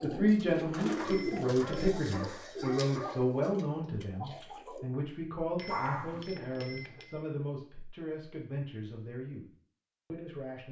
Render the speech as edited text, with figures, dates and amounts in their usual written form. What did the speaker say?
The three gentlemen took the road to Picardy, the road so well known to them, and which recalled to Athos and Aramis some of the most picturesque adventures of their youth. In his rashness